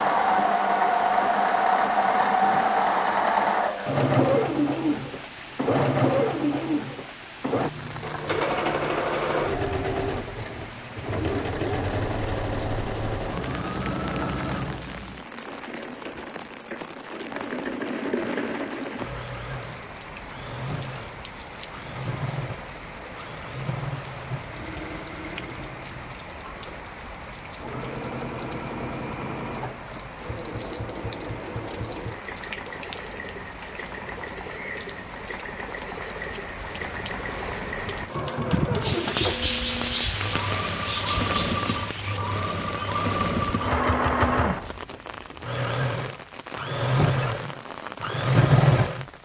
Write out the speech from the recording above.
(no speech)